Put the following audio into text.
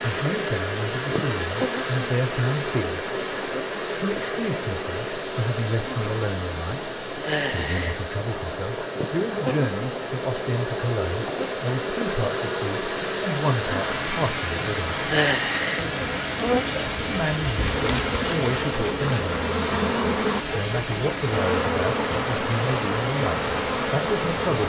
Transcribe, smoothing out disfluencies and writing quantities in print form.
And there's no fear. You'll excuse me, Grace, for having left me alone all night. There's no little trouble for myself. During the journey from Ostend to Cologne, there was 2 parts asleep and 1 part afterwards awake. But man is wisdom always supports the man. No matter what the world is about, what he may do in life, that was no trouble